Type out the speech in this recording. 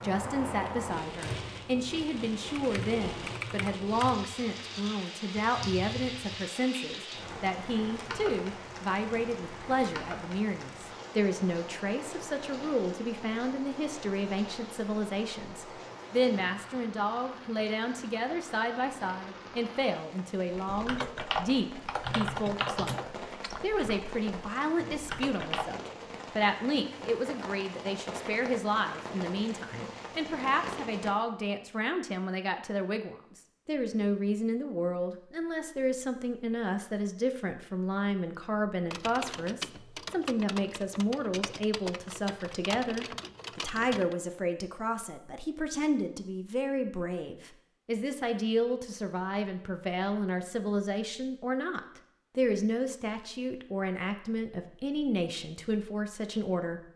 Justin sat beside her, and she had been sure then, but had long since grown to doubt the evidence of her senses, that he, too, vibrated with pleasure at the nearness. There is no trace of such a rule to be found in the history of ancient civilizations. Then master and dog lay down together side by side and fell into a long, deep, peaceful slumber. There was a pretty violent dispute on the subject, but at length it was agreed that they should spare his life in the meantime, and perhaps have a dog dance round him when they got to their wigwams. There is no reason in the world, unless there is something in us that is different from lime and carbon and phosphorus, something that makes us mortals able to suffer together. The tiger was afraid to cross it, but he pretended to be very brave. Is this ideal to survive and prevail in our civilization or not? There is no statute or enactment of any nation to enforce such an order.